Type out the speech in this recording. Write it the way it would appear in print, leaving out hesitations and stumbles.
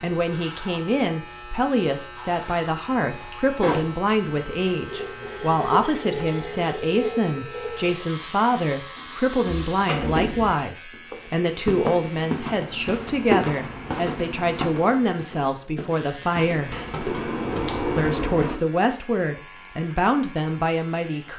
And when he came in, Peleus sat by the hearth, crippled and blind with age, while opposite him sat Aeson, Jason's father, crippled and blind likewise. And the two old men's heads shook together as they tried to warm themselves before the fire. Towards the westward, and bound them by a mighty